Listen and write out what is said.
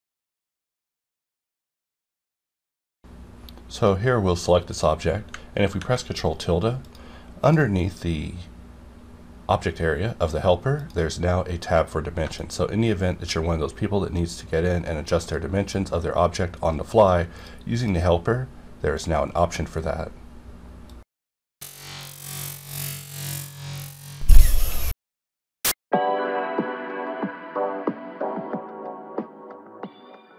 So here we'll select this object, and if we press Ctrl-tilde, underneath the object area of the helper, there's now a tab for dimensions. So in the event that you're one of those people that needs to get in and adjust their dimensions of their object on the fly using the helper, there is now an option for that.